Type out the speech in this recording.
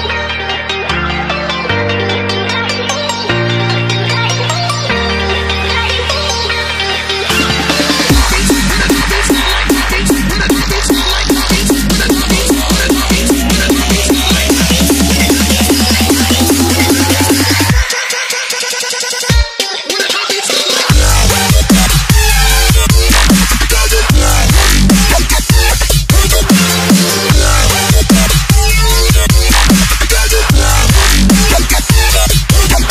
(no speech)